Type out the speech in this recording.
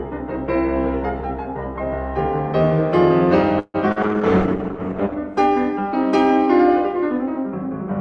(no speech)